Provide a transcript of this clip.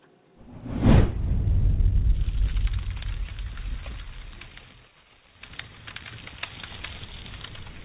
(no speech)